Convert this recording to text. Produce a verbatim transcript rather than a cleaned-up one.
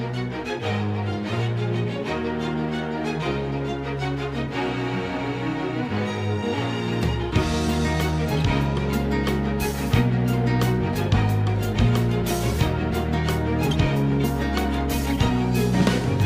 (no speech)